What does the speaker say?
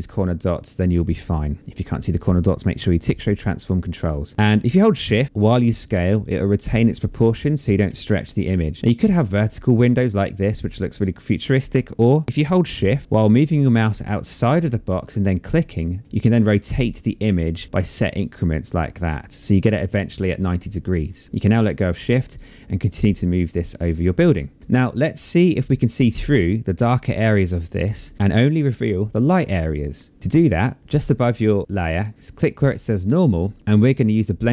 corner dots, then you'll be fine. If you can't see the corner dots, make sure you tick show transform controls. And if you hold shift while you scale, it'll retain its proportions so you don't stretch the image. Now you could have vertical windows like this, which looks really futuristic, or if you hold shift while moving your mouse outside of the box and then clicking, you can then rotate the image by set increments like that. So you get it eventually at 90 degrees. You can now let go of shift and continue to move this over your building. Now let's see if we can see through the darker areas of this and only reveal the light areas. To do that, just above your layer, click where it says normal, and we're going to use a blend